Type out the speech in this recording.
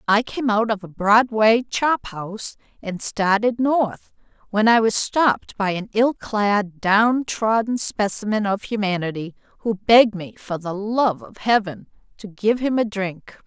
I came out of a Broadway chop house and started north, when I was stopped by an ill-clad, downtrodden specimen of humanity who begged me, for the love of heaven, to give him a drink.